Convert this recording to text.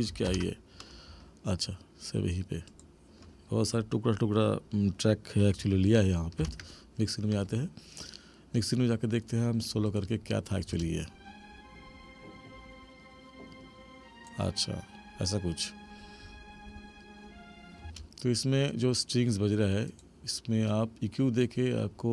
क्या ये अच्छा सब यहीं पे बहुत सारे टुकड़ा ट्रैक है एक्चुअली लिया है यहाँ पे। मिक्सिंग में आते हैं, मिक्सिंग में जाके देखते हैं हम सोलो करके क्या था एक्चुअली ये। अच्छा ऐसा कुछ, तो इसमें जो स्ट्रिंग्स बज रहा है इसमें आप EQ देके आपको